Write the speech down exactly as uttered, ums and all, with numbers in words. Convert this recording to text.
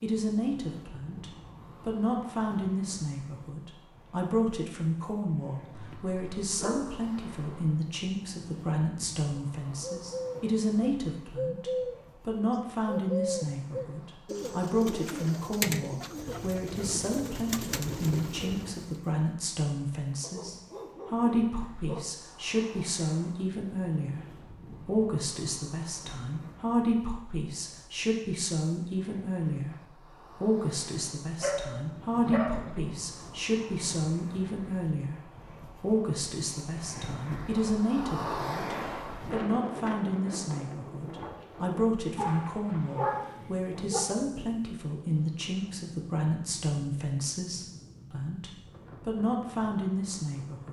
It is a native plant, but not found in this neighbourhood. I brought it from Cornwall, where it is so plentiful in the chinks of the granite stone fences. It is a native plant, but not found in this neighbourhood. I brought it from Cornwall, where it is so plentiful in the chinks of the granite stone fences. Hardy poppies should be sown even earlier. August is the best time. Hardy poppies should be sown even earlier. August is the best time. Hardy poppies should be sown even earlier. August is the best time. It is a native plant, but not found in this neighbourhood. I brought it from Cornwall, where it is so plentiful in the chinks of the granite stone fences. Plant, but not found in this neighbourhood.